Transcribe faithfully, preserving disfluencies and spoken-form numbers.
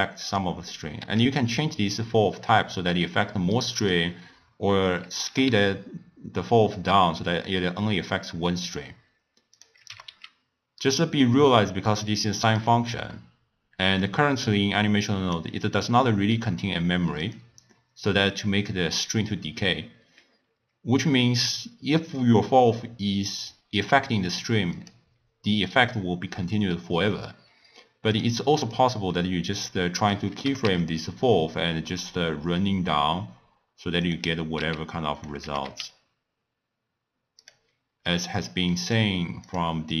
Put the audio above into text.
affect some of the string. And you can change these fourth type so that it affects more string, or scale the fourth down so that it only affects one string. Just to be realized, because this is a sign function, and currently in animation node it does not really contain a memory, so that to make the string to decay, which means if your fourth is affecting the string, the effect will be continued forever. But it's also possible that you just uh, trying to keyframe this fourth and just uh, running down so that you get whatever kind of results, as has been saying from the